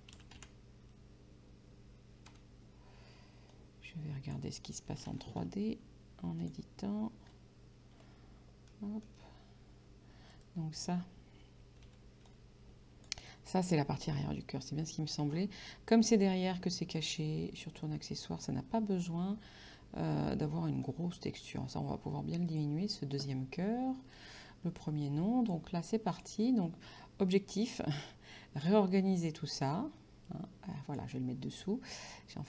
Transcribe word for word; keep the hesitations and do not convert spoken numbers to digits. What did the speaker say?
Je vais regarder ce qui se passe en trois D en éditant. Hop. Donc ça, ça c'est la partie arrière du cœur, c'est bien ce qui me semblait. Comme c'est derrière que c'est caché, surtout en accessoire, ça n'a pas besoin euh, d'avoir une grosse texture. Ça, on va pouvoir bien le diminuer, ce deuxième cœur. Le premier non. Donc là, c'est parti. Donc, objectif, réorganiser tout ça. Hein, voilà, je vais le mettre dessous. En